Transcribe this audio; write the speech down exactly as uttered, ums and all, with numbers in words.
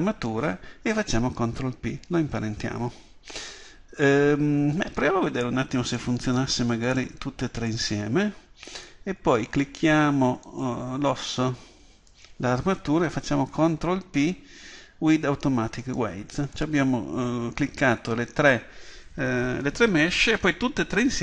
mature e facciamo control P, lo imparentiamo. Ehm, beh, proviamo a vedere un attimo se funzionasse magari tutte e tre insieme, e poi clicchiamo uh, l'osso, l'armatura, e facciamo control P with automatic weights. Ci abbiamo uh, cliccato le tre, uh, le tre mesh, e poi tutte e tre insieme